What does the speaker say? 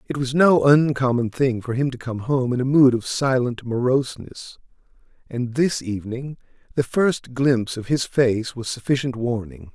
It was no uncommon thing for him to come home in a mood of silent moroseness, and this evening the first glimpse of his face was sufficient warning.